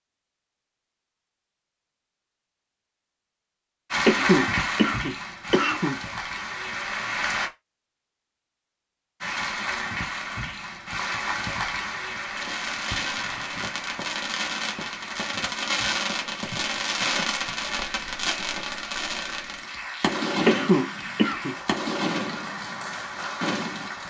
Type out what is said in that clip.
(no speech)